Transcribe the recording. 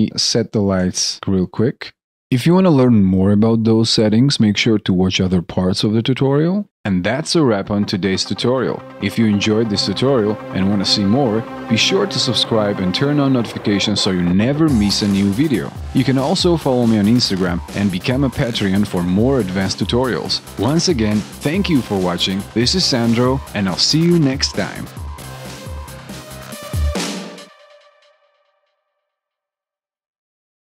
set the lights real quick. If you want to learn more about those settings, make sure to watch other parts of the tutorial. And that's a wrap on today's tutorial. If you enjoyed this tutorial and want to see more, be sure to subscribe and turn on notifications so you never miss a new video. You can also follow me on Instagram and become a Patreon for more advanced tutorials. Once again, thank you for watching. This is Sandro, and I'll see you next time.